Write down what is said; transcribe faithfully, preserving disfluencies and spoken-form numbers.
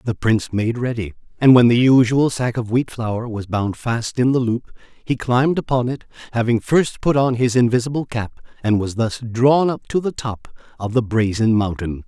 The prince made ready, and when the usual sack of wheat flour was bound fast in the loop, he climbed upon it, having first put on his invisible cap, and was thus drawn up to the top of the brazen mountain.